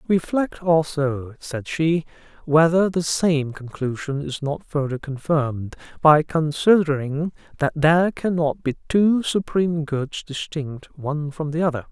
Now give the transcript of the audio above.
"Reflect also," said she, "whether the same conclusion is not further confirmed by considering that there cannot be two supreme goods distinct one from the other.